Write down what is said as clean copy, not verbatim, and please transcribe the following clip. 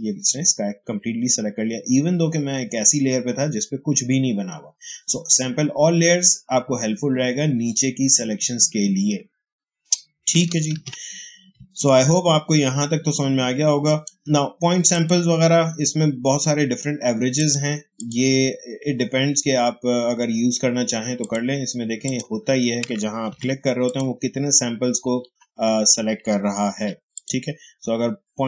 ये इसने stack completely select कर लिया, इवन दो कि मैं एक ऐसी लेयर पे था जिसपे कुछ भी नहीं बना हुआ। सो सैंपल ऑल लेयर्स आपको हेल्पफुल रहेगा नीचे की सिलेक्शंस के लिए। ठीक है जी, सो आई होप आपको यहां तक तो समझ में आ गया होगा। नाउ पॉइंट सैंपल्स वगैरह, इसमें बहुत सारे डिफरेंट एवरेजेस हैं, ये इट डिपेंड्स कि आप अगर यूज करना चाहें तो कर लें। इसमें देखें होता ये है कि जहां आप क्लिक कर रहे होते हैं वो कितने सैंपल्स को सेलेक्ट कर रहा है। ठीक है, सो अगर